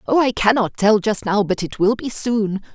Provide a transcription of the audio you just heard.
"Oh, I cannot tell just now, but it will be soon.